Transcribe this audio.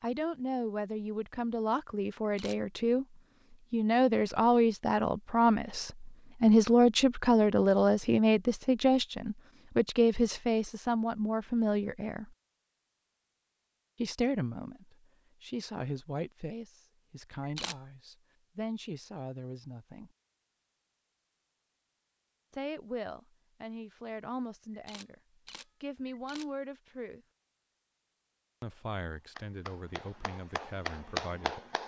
I don't know whether you would come to Lockleigh for a day or two. You know there's always that old promise." And his lordship coloured a little as he made this suggestion, which gave his face a somewhat more familiar air. He stared a moment. She saw his white face, his kind eyes. Then she saw there was nothing. "Say it will," and he flared almost into anger. "Give me one word of truth." A fire extended over the opening of the cavern provided it.